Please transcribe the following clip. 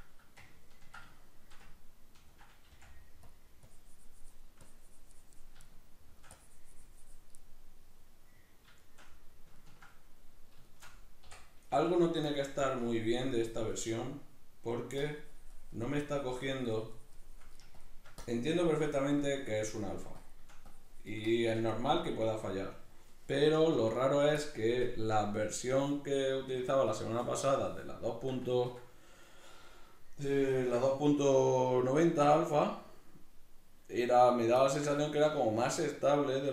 Algo no tiene que estar muy bien de esta versión porque no me está cogiendo. Entiendo perfectamente que es un alfa y es normal que pueda fallar, pero lo raro es que la versión que utilizaba la semana pasada de la 2.90 alfa me daba la sensación que era como más estable de